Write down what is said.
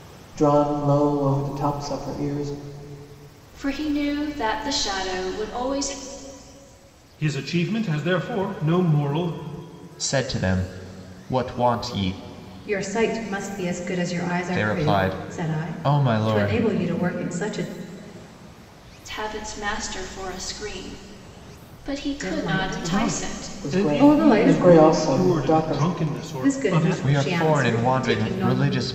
drawn low over the tops of her ears. For he knew that the shadow would always... His achievement has therefore no moral... Said to them, What want ye? Your sight must be as good as your eyes are. They replied, said I, O my lord, to enable you to work in such a... To have its master for a screen. But he could not entice it. Oh, the light is gray also. Drunkenness or... We are foreign and wandering religious